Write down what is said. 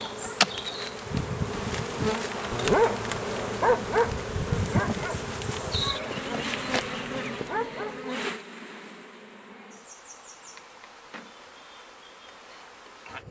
(no speech)